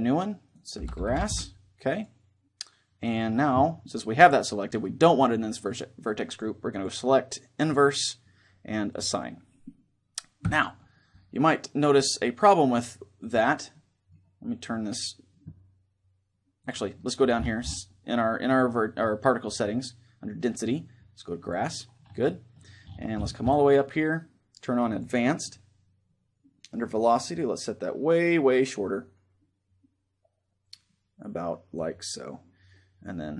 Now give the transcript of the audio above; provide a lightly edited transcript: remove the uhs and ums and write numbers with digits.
New one, let's say grass, okay. And now, since we have that selected, we don't want it in this vertex group, we're going to select inverse and assign. Now, you might notice a problem with that. Let me turn this, actually, let's go down here in our particle settings under density. Let's go to grass, good. And let's come all the way up here, turn on advanced. Under velocity, let's set that way, way shorter. About like so. And then